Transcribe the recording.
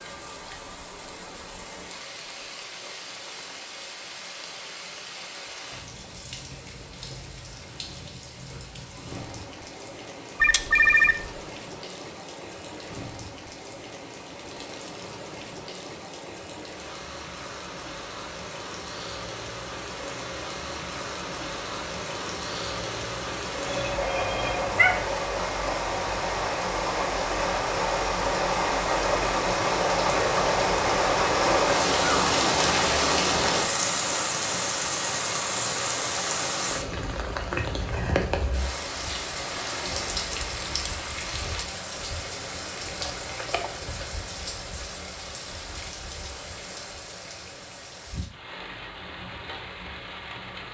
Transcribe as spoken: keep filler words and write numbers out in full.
(no speech)